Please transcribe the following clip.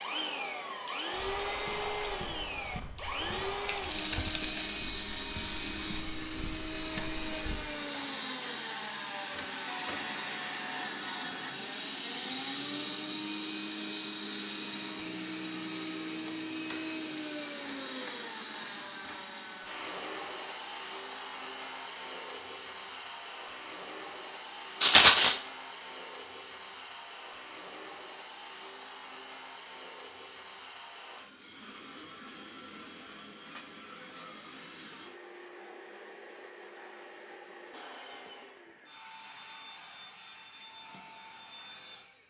(no speech)